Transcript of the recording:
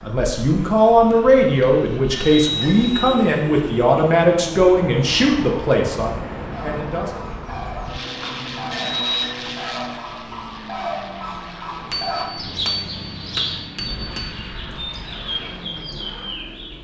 Unless you call on the radio, in which case we come in with the automatics going and shoot the place up, and it doesn't.